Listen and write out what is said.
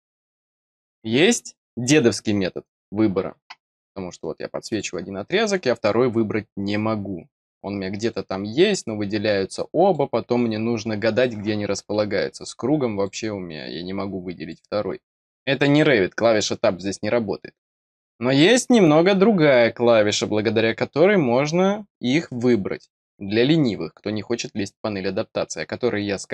Есть дедовский метод выбора. Потому что вот я подсвечиваю один отрезок, я второй выбрать не могу. Он у меня где-то там есть, но выделяются оба, потом мне нужно гадать, где они располагаются. С кругом вообще у меня я не могу выделить второй. Это не Revit, клавиша Tab здесь не работает. Но есть немного другая клавиша, благодаря которой можно их выбрать. Для ленивых, кто не хочет лезть в панель адаптации, о которой я сказал.